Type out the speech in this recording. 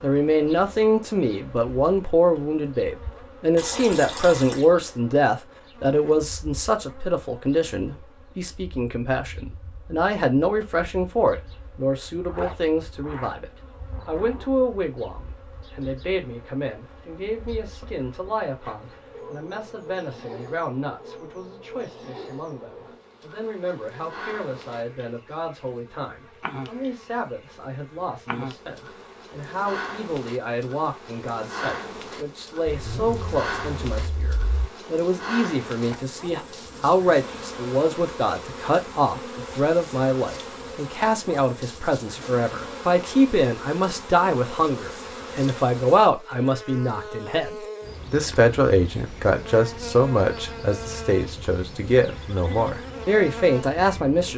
There remained nothing to me but one poor wounded babe, and it seemed at present worse than death, that it was in such a pitiful condition, bespeaking compassion, and I had no refreshing for it, nor suitable things to revive it. I went to a wigwam, and they bade me come in, and gave me a skin to lie upon, and a mess of venison and ground nuts, which was a choice dish among them. I then remembered how careless I had been of God's holy time, how many Sabbaths I had lost and misspent, and how evilly I had walked in God's sight, which lay so close unto my spirit, that it was easy for me to see how righteous it was with God to cut off the thread of my life, and cast me out of his presence forever. If I keep in, I must die with hunger, and if I go out, I must be knocked in head. This federal agent got just so much as the states chose to give, no more. Very faint, I asked my mistress